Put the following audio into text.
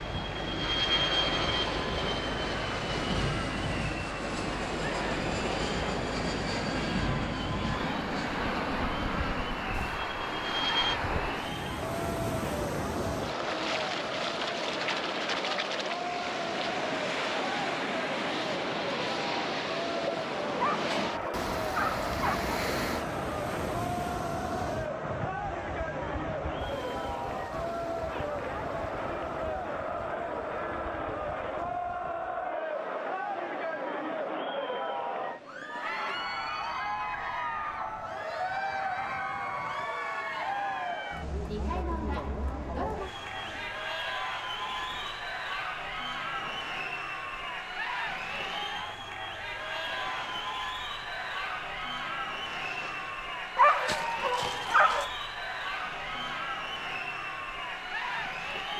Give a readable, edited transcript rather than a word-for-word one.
(no speech)